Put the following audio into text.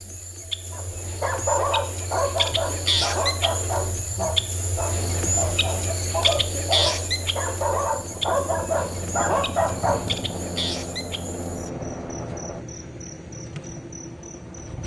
(no speech)